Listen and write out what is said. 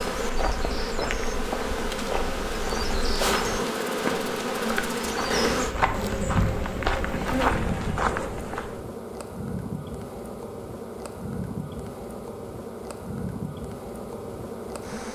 (no speech)